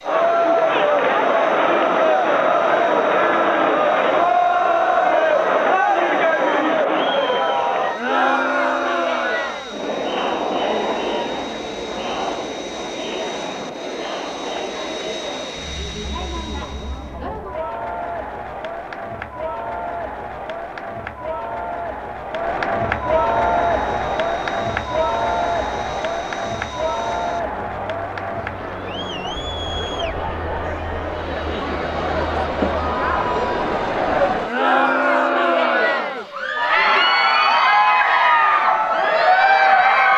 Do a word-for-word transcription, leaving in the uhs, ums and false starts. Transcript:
(no speech)